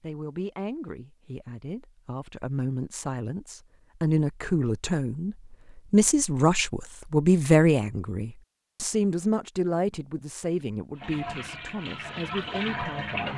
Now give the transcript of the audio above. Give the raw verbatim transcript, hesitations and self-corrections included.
They will be angry, he added, after a moment's silence, and in a cooler tone. Missus Rushworth will be very angry. Seemed as much delighted with the saving it would be to Sir Thomas as with any part of it.